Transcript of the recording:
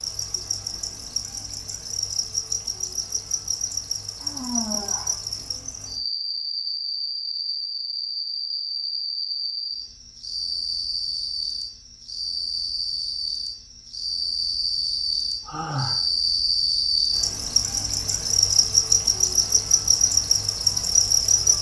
(no speech)